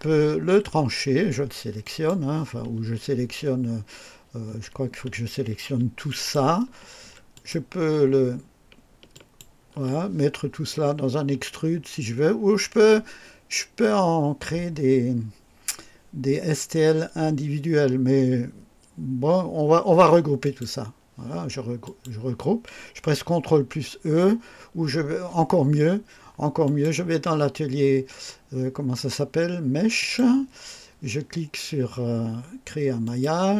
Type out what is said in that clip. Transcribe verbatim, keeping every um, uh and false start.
peux le trancher, je le sélectionne, hein, enfin, ou je sélectionne, euh, je crois qu'il faut que je sélectionne tout ça. Je peux le voilà, mettre tout cela dans un extrude si je veux, ou je peux, je peux en créer des, des S T L individuels, mais bon, on va, on va regrouper tout ça. Voilà, je regroupe, je regroupe, je presse contrôle plus E, ou je vais, encore mieux, encore mieux, je vais dans l'atelier, euh, comment ça s'appelle, Mesh, je clique sur euh, créer un maillage.